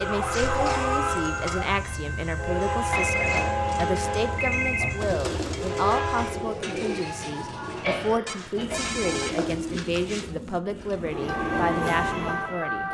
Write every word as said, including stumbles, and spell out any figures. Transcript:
It may safely be received as an axiom in our political system that the state governments will, in all possible contingencies, afford complete security against invasion to the public liberty by the national authority.